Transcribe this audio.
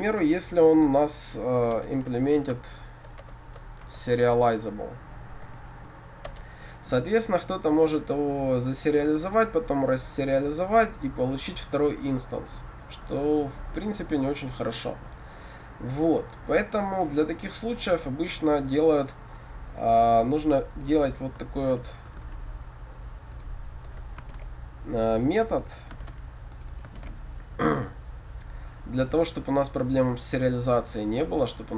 К примеру, если он у нас implemented serializable. Соответственно, кто-то может его засериализовать, потом рассериализовать и получить второй инстанс, что в принципе не очень хорошо. Вот, поэтому для таких случаев обычно нужно делать вот такой вот метод для того, чтобы у нас проблем с сериализацией не было, чтобы